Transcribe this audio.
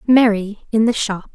Mary in the shop.